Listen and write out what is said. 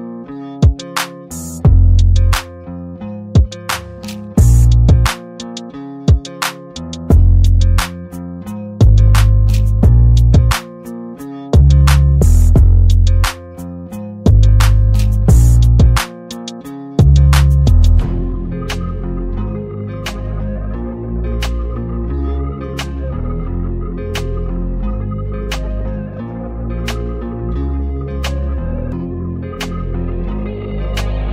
(no speech)